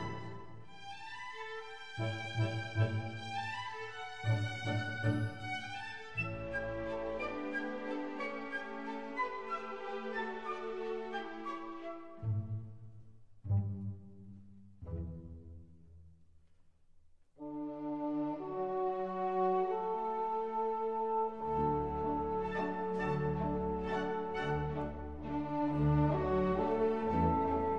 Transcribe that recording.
(no speech)